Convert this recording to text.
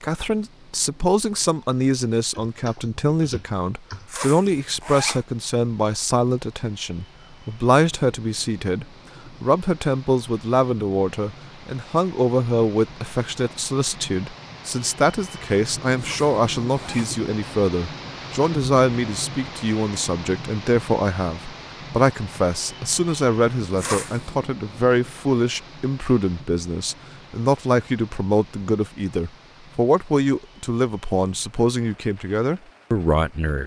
Catherine, supposing some uneasiness on Captain Tilney's account, could only express her concern by silent attention, obliged her to be seated, rubbed her temples with lavender water, and hung over her with affectionate solicitude. Since that is the case, I am sure I shall not tease you any further. John desired me to speak to you on the subject, and therefore I have. But I confess, as soon as I read his letter, I thought it a very foolish, imprudent business, and not likely to promote the good of either. For what were you to live upon, supposing you came together? Rottner.